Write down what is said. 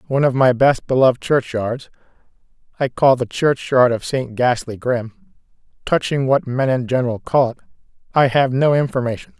one of my best beloved churchyards, I call the churchyard of St. Ghastly Grim. Touching what men in general call it, I have no information.